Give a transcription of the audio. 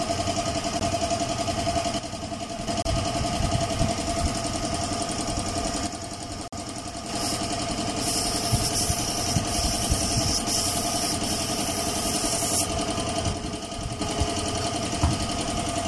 (no speech)